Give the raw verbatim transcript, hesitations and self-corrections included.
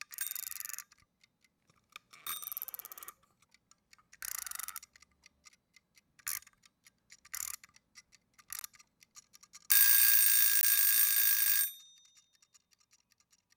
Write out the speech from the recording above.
(no speech)